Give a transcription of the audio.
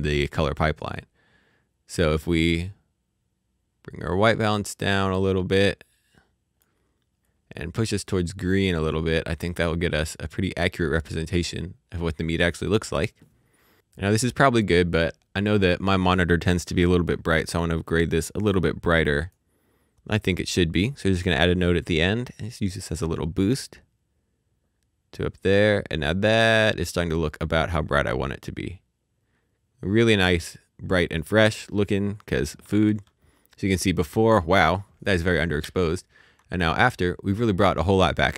the color pipeline. So if we bring our white balance down a little bit and push us towards green a little bit, I think that will get us a pretty accurate representation of what the meat actually looks like. Now this is probably good, but I know that my monitor tends to be a little bit bright, so I want to grade this a little bit brighter. I think it should be. So we're just going to add a node at the end and just use this as a little boost to up there. And now that is starting to look about how bright I want it to be. Really nice, bright and fresh looking, because food. So you can see before, wow, that is very underexposed. And now after, we've really brought a whole lot back